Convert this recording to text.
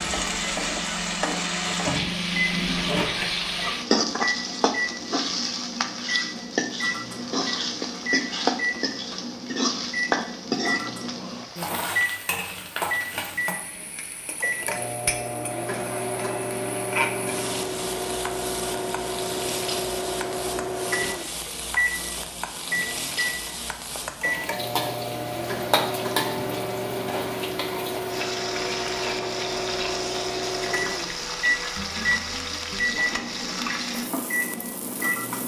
(no speech)